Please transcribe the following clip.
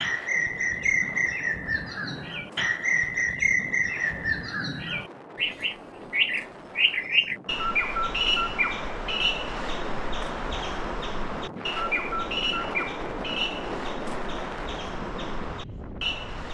(no speech)